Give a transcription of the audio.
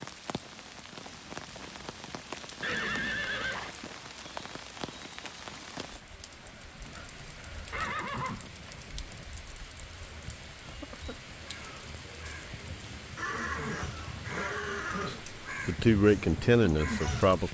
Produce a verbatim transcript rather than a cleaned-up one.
The two great contenedness of tropical